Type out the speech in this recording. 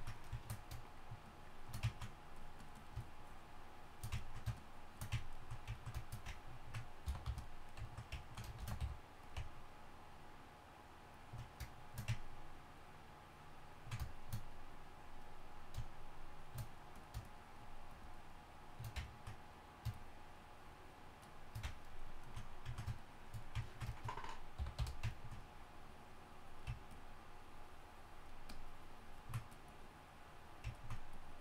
(no speech)